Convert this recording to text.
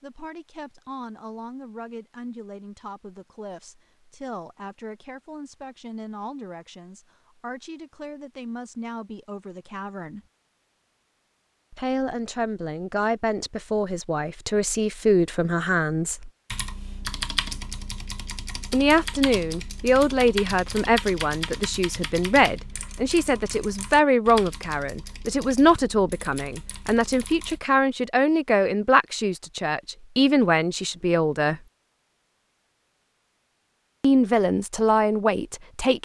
The party kept on along the rugged, undulating top of the cliffs, till, after a careful inspection in all directions, Archie declared that they must now be over the cavern. Pale and trembling, Guy bent before his wife to receive food from her hands. In the afternoon, the old lady heard from everyone that the shoes had been red, and she said that it was very wrong of Karen, that it was not at all becoming, and that in future Karen should only go in black shoes to church, even when she should be older. Villains to lie in wait, take